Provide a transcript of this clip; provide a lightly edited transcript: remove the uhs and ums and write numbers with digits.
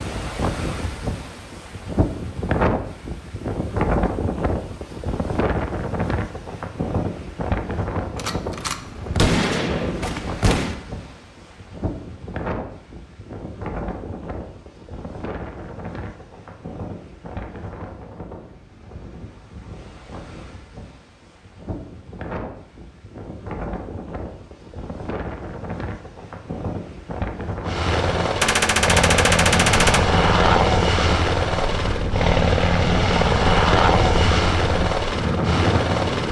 (no speech)